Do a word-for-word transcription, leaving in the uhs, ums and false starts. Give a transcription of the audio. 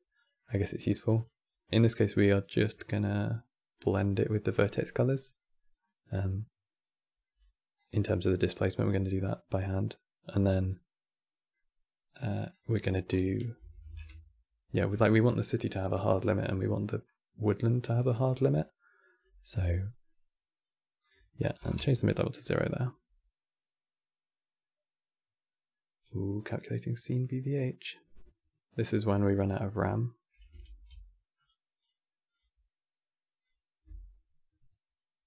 I guess it's useful. In this case, we are just gonna blend it with the vertex colors. Um, in terms of the displacement, we're going to do that by hand, and then uh, we're going to do, yeah, we like we want the city to have a hard limit, and we want the woodland to have a hard limit. So yeah, and change the mid level to zero there. Ooh, calculating scene B V H. This is when we run out of RAM.